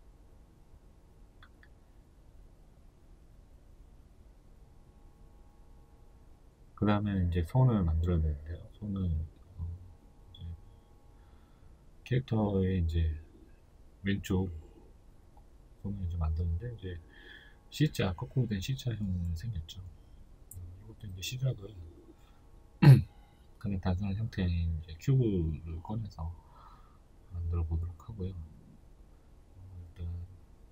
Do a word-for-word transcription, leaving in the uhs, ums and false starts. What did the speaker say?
그 다음에 이제 손을 만들어야 되는데요. 손은 어 이제 캐릭터의 이제 왼쪽 손을 이제 만드는데 이제 C자, 거꾸로 된 C자형이 생겼죠. 이것도 이제 시작을 그냥 단순한 형태의 이제 큐브를 꺼내서 만들어 보도록 하고요. 일단